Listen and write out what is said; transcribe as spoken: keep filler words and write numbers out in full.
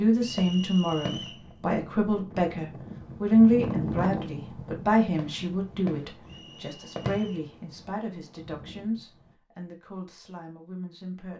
Do the same tomorrow, by a crippled beggar, willingly and gladly, but by him she would do it, just as bravely, in spite of his deductions and the cold slime of women's impertinence.